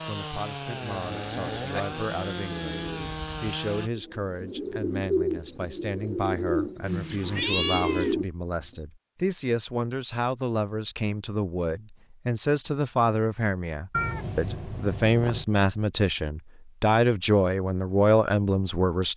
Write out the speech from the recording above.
when the Protestant monarch sought to drive her out of England. He showed his courage and manliness by standing by her and refusing to allow her to be molested. Theseus wonders how the lovers came to the wood, and says to the father of Hermia, the famous mathematician, died of joy when the royal emblems were restored.